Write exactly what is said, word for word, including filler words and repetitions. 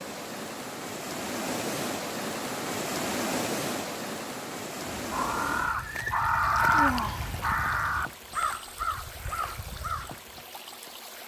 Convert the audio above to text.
(no speech)